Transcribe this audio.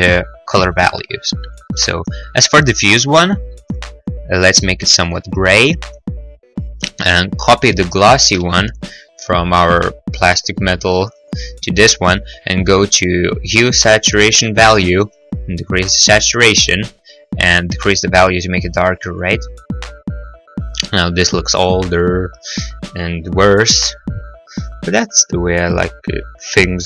the color values. So as for diffuse one, let's make it somewhat gray and copy the glossy one from our plastic metal to this one and go to hue saturation value and decrease the saturation and decrease the value to make it darker, right? Now this looks older and worse, but that's the way I like things